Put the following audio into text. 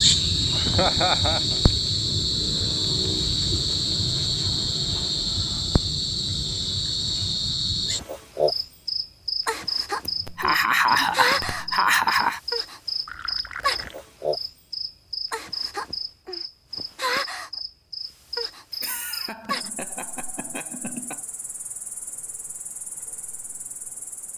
(no speech)